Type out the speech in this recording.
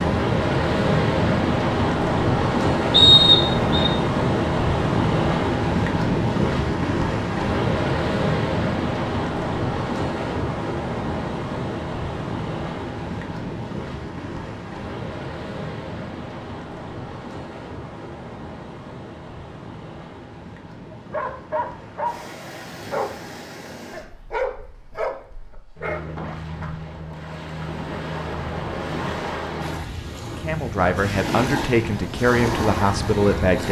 Camel driver had undertaken to carry him to the hospital at Baghdad.